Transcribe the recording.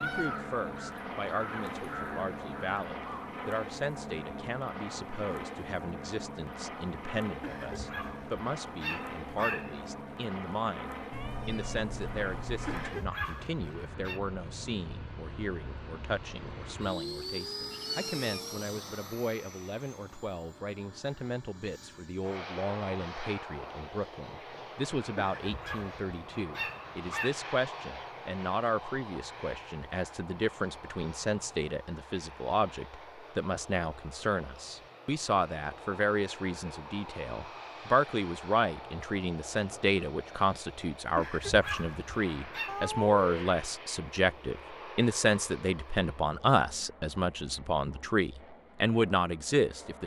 We proved first, by arguments which are largely valid, that our sense data cannot be supposed to have an existence independent of us, but must be, in part at least, in the mind, in the sense that their existence would not continue if there were no seeing, or hearing, or touching, or smelling, or tasting. I commenced when I was but a boy of 11 or 12 writing sentimental bits for the old Long Island Patriot in Brooklyn. This was about 1832. It is this question, and not our previous question as to the difference between sense data and the physical object, that must now concern us. We saw that, for various reasons of detail, Berkeley was right in treating the sense data which constitutes our perception of the tree as more or less subjective, in the sense that they depend upon us as much as upon the tree, and would not exist if the